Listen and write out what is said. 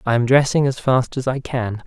I am dressing as fast as I can.